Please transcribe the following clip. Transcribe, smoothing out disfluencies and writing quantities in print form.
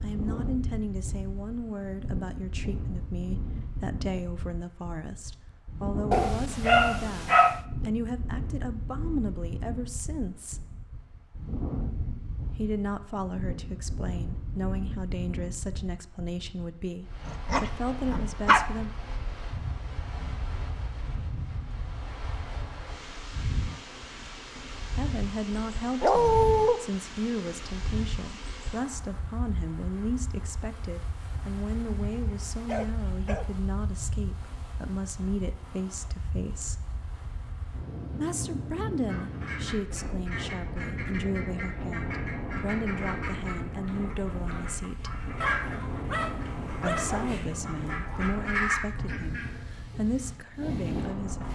I am not intending to say one word about your treatment of me that day over in the forest, although it was very bad, and you have acted abominably ever since. He did not follow her to explain, knowing how dangerous such an explanation would be, but felt that it was best for them. Heaven had not helped him, since here was temptation, thrust upon him when least expected, and when the way was so narrow he could not escape, but must meet it face to face. "Master Brandon!" she exclaimed sharply, and drew away her hand. Brandon dropped the hand and moved over on the seat. I saw this man, the more I respected him, and this curbing of his